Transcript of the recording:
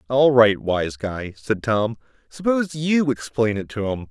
"All right, wise guy," said Tom. "Suppose you explain it to him."